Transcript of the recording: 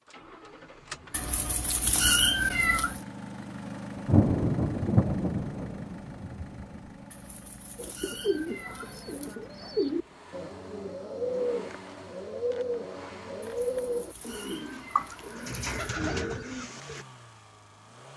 (no speech)